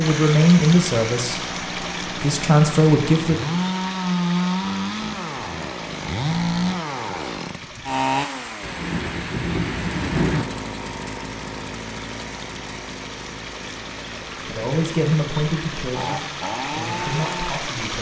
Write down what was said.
would remain in the service. This transfer would give the I'd always get him appointed to church.